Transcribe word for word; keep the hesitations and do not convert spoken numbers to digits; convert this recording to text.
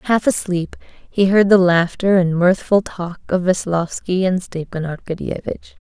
Half asleep, he heard the laughter and mirthful talk of Veslowski and Stepan Arkadyevitch.